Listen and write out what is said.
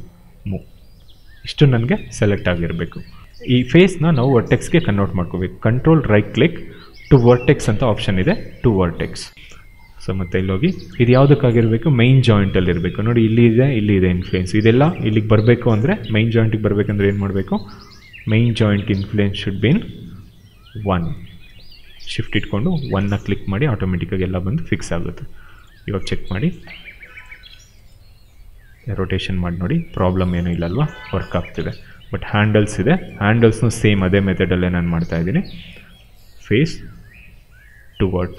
ಇಷ್ಟು ನನಗೆ ಸೆಲೆಕ್ಟ್ ಆಗಿರಬೇಕು. ಈ ಫೇಸ್ನ ನಾವು ವರ್ಟೆಕ್ಸ್ಗೆ ಕನ್ವರ್ಟ್ ಮಾಡ್ಕೋಬೇಕು. Control right click to vertex ಅಂತ ಆಪ್ಷನ್ ಇದೆ, ಟು ವರ್ಟೆಕ್ಸ್. ಸೊ ಮತ್ತೆ ಇಲ್ಲೋಗಿ ಇದು ಯಾವುದಕ್ಕಾಗಿರಬೇಕು, ಮೈನ್ ಜಾಯಿಂಟಲ್ಲಿ ಇರಬೇಕು. ನೋಡಿ ಇಲ್ಲಿ ಇದೆ ಇನ್ಫ್ಲುಯೆನ್ಸ್. ಇದೆಲ್ಲ ಇಲ್ಲಿಗೆ ಬರಬೇಕು ಅಂದರೆ ಮೈನ್ ಜಾಯಿಂಟಿಗೆ ಬರಬೇಕಂದ್ರೆ ಏನು ಮಾಡಬೇಕು, main joint influence should be in 1. Shift ಇಟ್ಕೊಂಡು 1ನ ಕ್ಲಿಕ್ ಮಾಡಿ ಆಟೋಮೆಟಿಕ್ಕಾಗಿ ಎಲ್ಲ ಬಂದು ಫಿಕ್ಸ್ ಆಗುತ್ತೆ. ಇವಾಗ ಚೆಕ್ ಮಾಡಿ ರೊಟೇಷನ್ ಮಾಡಿ ನೋಡಿ, ಪ್ರಾಬ್ಲಮ್ ಏನೂ ಇಲ್ಲ ಅಲ್ವಾ, ವರ್ಕ್ ಆಗ್ತಿದೆ. ಬಟ್ ಹ್ಯಾಂಡಲ್ಸ್ ಇದೆ, ಹ್ಯಾಂಡಲ್ಸ್ನು ಸೇಮ್ ಅದೇ ಮೆಥಡಲ್ಲೇ ನಾನು ಮಾಡ್ತಾಯಿದ್ದೀನಿ. Face to vertex